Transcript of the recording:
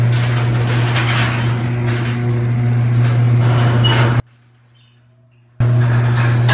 (no speech)